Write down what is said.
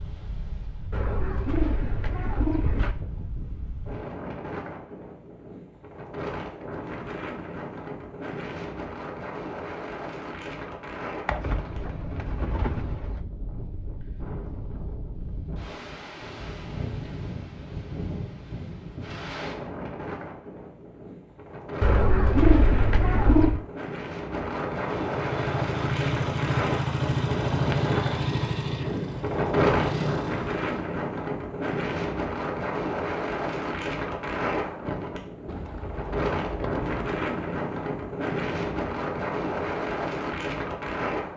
(no speech)